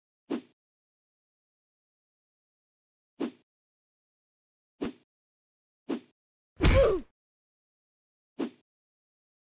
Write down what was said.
(no speech)